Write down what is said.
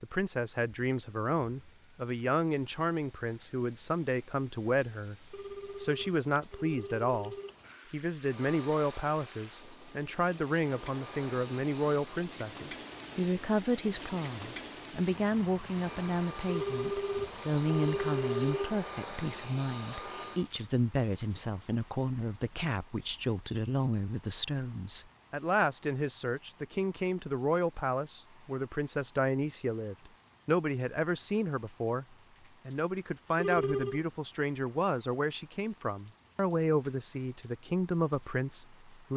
The princess had dreams of her own, of a young and charming prince who would someday come to wed her, so she was not pleased at all. He visited many royal palaces, and tried the ring upon the finger of many royal princesses. He recovered his calm, and began walking up and down the pavement, going and coming in perfect peace of mind. Each of them buried himself in a corner of the cab which jolted along over the stones. At last, in his search, the king came to the royal palace where the Princess Dionysia lived. Nobody had ever seen her before, and nobody could find out who the beautiful stranger was or where she came from. Far away over the sea to the kingdom of a prince